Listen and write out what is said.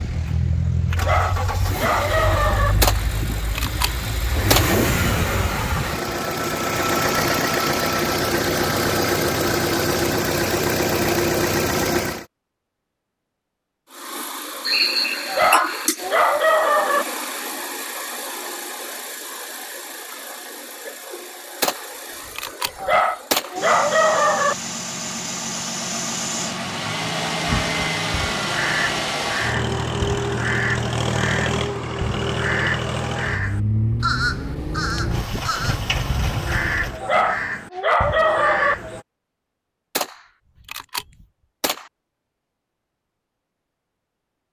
(no speech)